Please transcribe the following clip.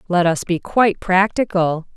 Let us be quite practical.